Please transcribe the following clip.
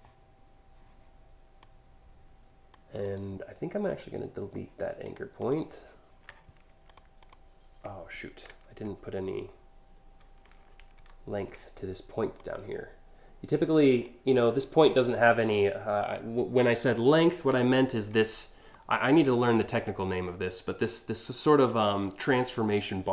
And I think I'm actually going to delete that anchor point. Oh shoot, I didn't put any length to this point down here. You typically, you know, this point doesn't have any, when I said length, what I meant is this, I need to learn the technical name of this, but this sort of transformation bar.